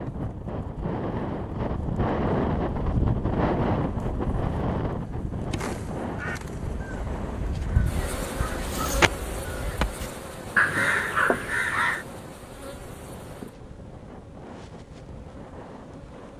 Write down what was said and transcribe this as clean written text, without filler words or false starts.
(no speech)